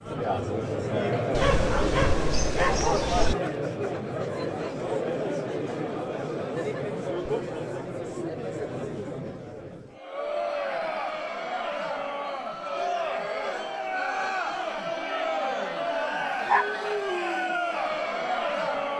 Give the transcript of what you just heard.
(no speech)